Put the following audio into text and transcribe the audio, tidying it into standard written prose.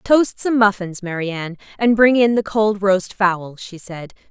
"Toast some muffins, Marianne, and bring in the cold roast fowl," she said.